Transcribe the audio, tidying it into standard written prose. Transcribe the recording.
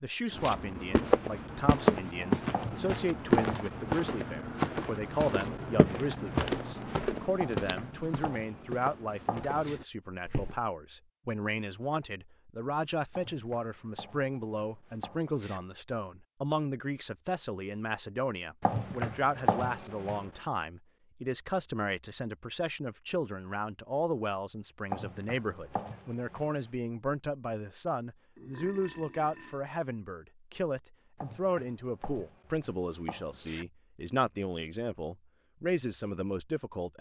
The Shuswap Indians, like the Thompson Indians, associate twins with the grizzly bear, or they call them young grizzly bears. According to them, twins remain throughout life endowed with supernatural powers. When rain is wanted, the Rajah fetches water from a spring below and sprinkles it on the stone. Among the Greeks of Thessaly and Macedonia, when a drought has lasted a long time, it is customary to send a procession of children round to all the wells and springs of the neighborhood. When their corn is being burnt up by the sun, the Zulus look out for a heaven bird, kill it, and throw it into a pool. The principle, as we shall see, is not the only example, raises some of the most difficult